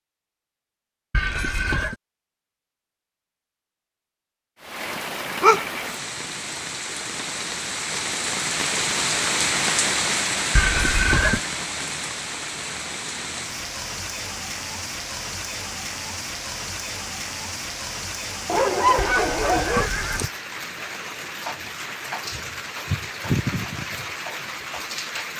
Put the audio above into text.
(no speech)